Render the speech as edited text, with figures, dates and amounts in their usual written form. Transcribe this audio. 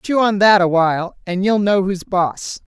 Chew on that a while, and you'll know who's boss.